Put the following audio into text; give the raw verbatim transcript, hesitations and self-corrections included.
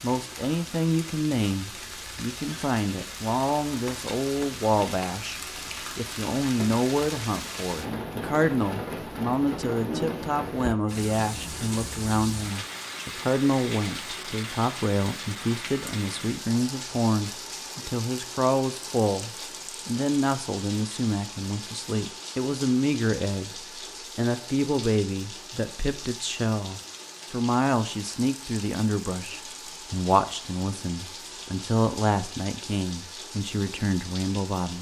Most anything you can name, you can find it along this old Wabash, if you only know where to hunt for it. The Cardinal mounted to the tip-top limb of the ash and looked around him. The Cardinal went to the top rail and feasted on the sweet grains of corn until his craw was full, and then nestled in the sumac and went to sleep. It was a meager egg, and a feeble baby that pipped its shell. For miles she sneaked through the underbrush, and watched and listened, until at last night came, when she returned to Rainbow Bottom.